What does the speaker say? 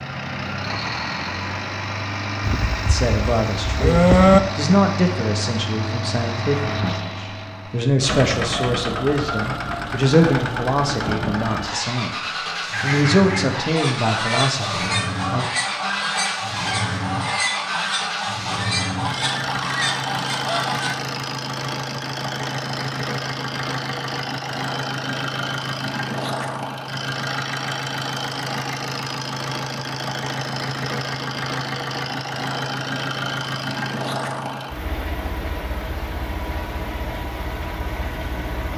Said above is true, does not differ essentially from scientific knowledge. There's no special source of wisdom which is open to philosophy but not to science. And the results obtained by philosophy